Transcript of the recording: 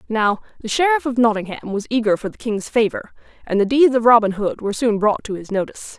Now, the Sheriff of Nottingham was eager for the king's favour, and the deeds of Robin Hood were soon brought to his notice.